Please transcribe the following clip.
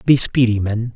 Be speedy, men.